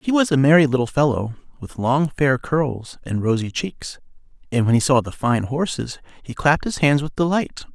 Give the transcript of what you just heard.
He was a merry little fellow, with long fair curls and rosy cheeks, and when he saw the fine horses, he clapped his hands with delight.